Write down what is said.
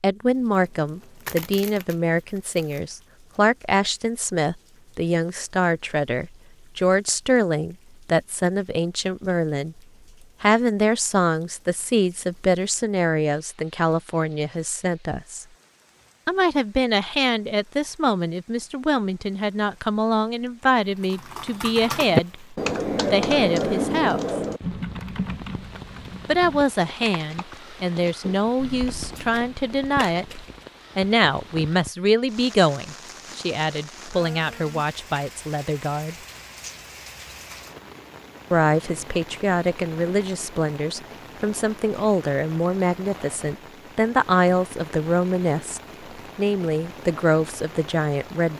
Edwin Markham, the Dean of American Singers, Clark Ashton Smith, the young star-treader, George Sterling, that son of ancient Merlin, have in their songs the seeds of better scenarios than California has sent us. I might have been a hand at this moment if Mr. Wilmington had not come along and invited me to be the head of his house. But I was a hand, and there's no use trying to deny it. And now we must really be going, she added, pulling out her watch by its leather guard. Derive his patriotic and religious splendors from something older and more magnificent than the Isles of the Romanesque, namely the groves of the giant red